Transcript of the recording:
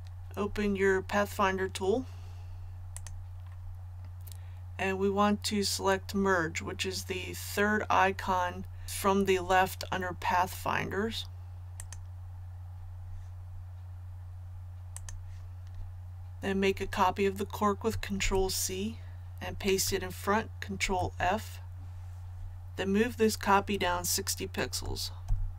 open your Pathfinder tool, and we want to select Merge, which is the third icon from the left under Pathfinders. Then make a copy of the cork with Control-C and paste it in front, Control-F. Then move this copy down 60 pixels.